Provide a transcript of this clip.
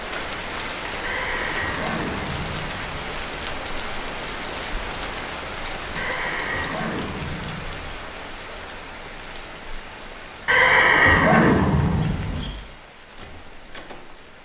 (no speech)